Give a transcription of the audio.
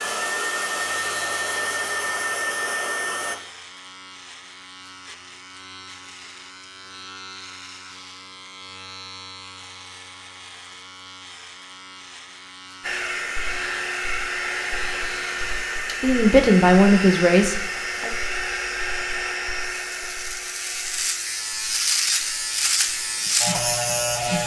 Being bitten by one of his race.